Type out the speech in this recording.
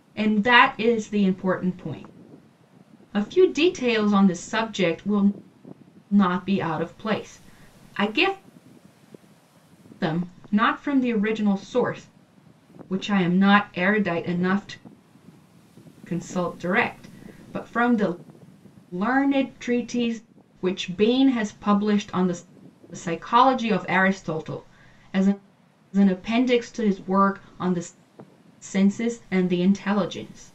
And that is the important point. A few details on this subject will not be out of place. I get them not from the original source, which I am not erudite enough to consult direct, but from the learned treatise which Bain has published on the psychology of Aristotle as an appendix to his work on the senses and the intelligence.